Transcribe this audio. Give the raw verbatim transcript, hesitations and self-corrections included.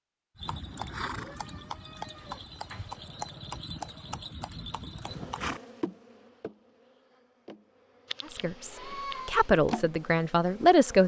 Capitals, said the grandfather. Let us go